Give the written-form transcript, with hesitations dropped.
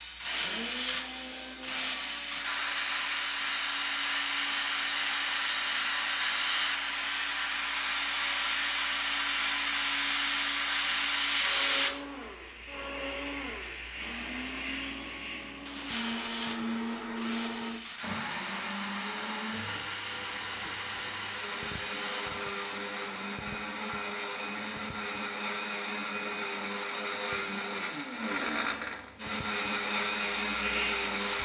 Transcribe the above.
(no speech)